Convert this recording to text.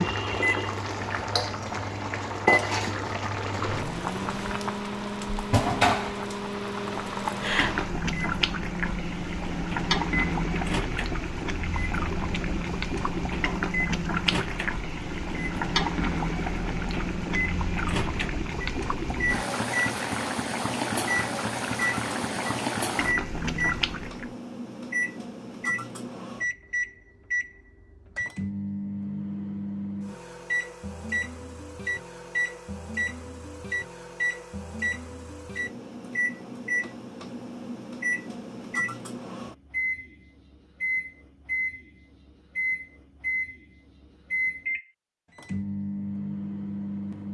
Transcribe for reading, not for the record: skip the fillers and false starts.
(no speech)